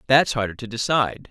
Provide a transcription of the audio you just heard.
That's harder to decide.